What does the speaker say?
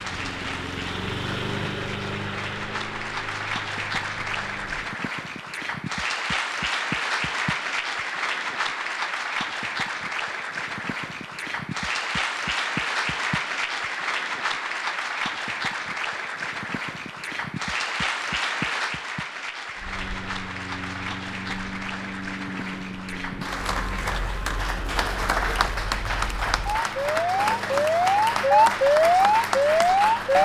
(no speech)